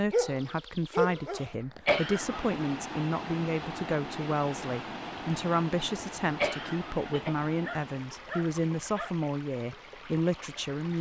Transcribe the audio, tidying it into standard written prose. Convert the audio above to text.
Merton had confided to him her disappointment in not being able to go to Wellesley, and her ambitious attempts to keep up with Marian Evans, who was in the sophomore year in literature and